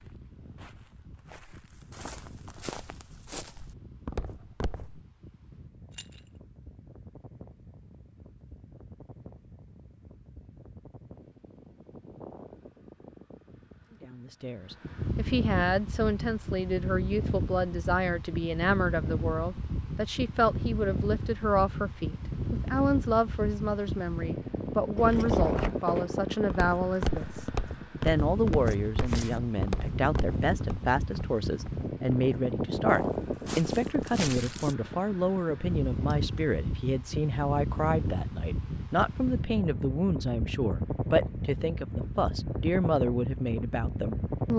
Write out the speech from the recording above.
Down the stairs. If he had, so intensely did her youthful blood desire to be enamored of the world, that she felt he would have lifted her off her feet. With Alan's love for his mother's memory, but one result could follow such an avowal as this. Then all the warriors and the young men picked out their best and fastest horses, and made ready to start. Inspector Cutting would have formed a far lower opinion of my spirit if he had seen how I cried that night. Not from the pain of the wounds, I am sure, but to think of the fuss dear mother would have made about them.